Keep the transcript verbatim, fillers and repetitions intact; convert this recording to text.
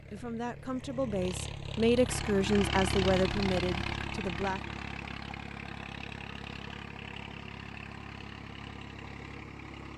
From that comfortable base, made excursions as the weather permitted to the Black